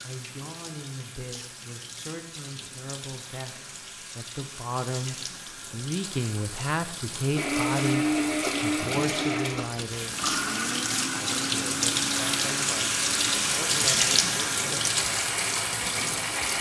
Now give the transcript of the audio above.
a yawning abyss with certain and terrible depths at the bottom, reeking with half-decayed bodies and forcibly riders.